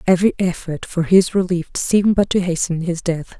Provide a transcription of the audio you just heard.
Every effort for his relief seemed but to hasten his death.